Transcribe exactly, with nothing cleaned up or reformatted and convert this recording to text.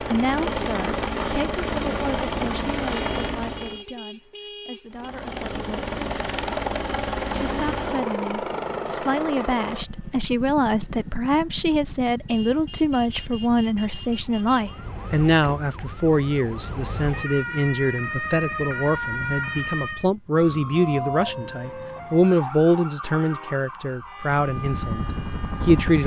Now, sir, take this little word before she knows what I would have done as the daughter of her beloved sister." She stopped suddenly, slightly abashed, as she realized that perhaps she had said a little too much for one in her station in life. And now, after four years, the sensitive, injured, and pathetic little orphan had become a plump, rosy beauty of the Russian type, a woman of bold and determined character, proud and insolent. He had treated